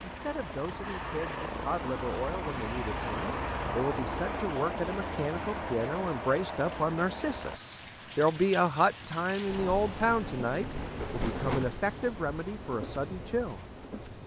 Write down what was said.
Instead of dosing the kids with cod liver oil when they need a tonic, they will be sent to work at a mechanical piano and braced up on Narcissus. There'll be a hot time in the old town tonight. It will become an effective remedy for a sudden chill.